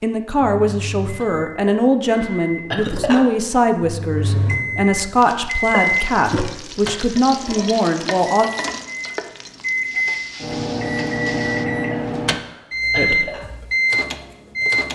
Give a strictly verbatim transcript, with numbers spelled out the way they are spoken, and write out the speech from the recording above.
In the car was a chauffeur and an old gentleman with snowy side whiskers and a Scotch plaid cap, which could not be worn while on.